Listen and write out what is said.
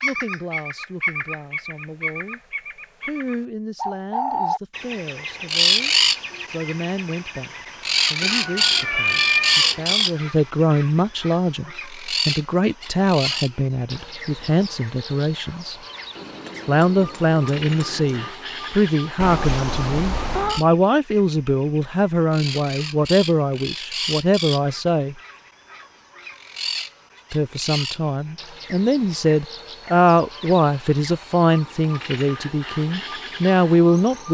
Looking glass on the wall, who in this land is the fairest of all? So the man went back, and when he reached the cave, he found that it had grown much larger, and a great tower had been added, with handsome decorations. Flounder, flounder in the sea, prithee hearken unto me. My wife Ilsebil will have her own way, whatever I wish, whatever I say. Her for some time, and then he said, wife, it is a fine thing for thee to be king. Now we will not